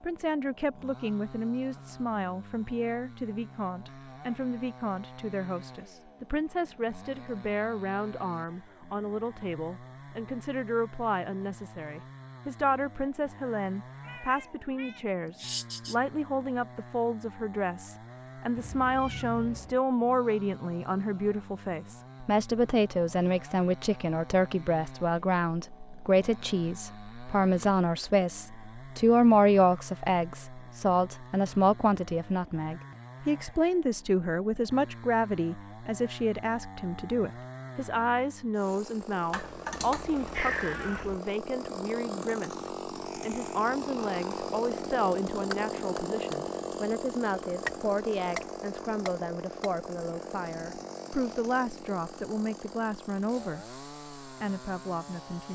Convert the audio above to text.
Prince Andrew kept looking with an amused smile from Pierre to the Vicomte, and from the Vicomte to their hostess. The Princess rested her bare round arm on a little table and considered a reply unnecessary. His daughter, Princess Hélène, passed between the chairs, lightly holding up the folds of her dress, and the smile shone still more radiantly on her beautiful face. Mash the potatoes and mix them with chicken or turkey breast well ground, grated cheese, Parmesan or Swiss, 2 or more yolks of eggs, salt, and a small quantity of nutmeg. He explained this to her with as much gravity as if she had asked him to do it. His eyes, nose, and mouth all seemed puckered into a vacant, wearied grimace, and his arms and legs always fell into unnatural positions. When it is melted, pour the egg and scramble them with a fork on a low fire. Prove the last drop that will make the glass run over, Anna Pavlovna continued.